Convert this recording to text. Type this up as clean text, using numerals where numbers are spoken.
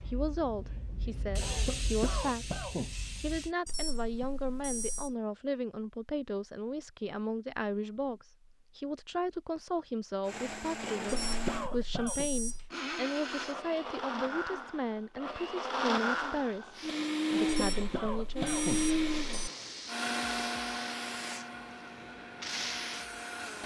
He was old, he said. He was fat. He did not envy younger men the honor of living on potatoes and whiskey among the Irish bogs. He would try to console himself with partridges, with champagne, and with the society of the richest men and prettiest women of Paris, the cabin furniture.